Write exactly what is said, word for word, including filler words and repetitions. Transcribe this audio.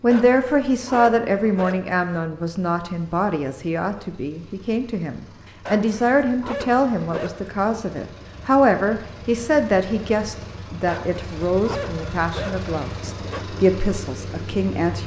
When therefore he saw that every morning Amnon was not in body as he ought to be, he came to him, and desired him to tell him what was the cause of it. However, he said that he guessed that it arose from the passion of love. The epistles of King Antiochus.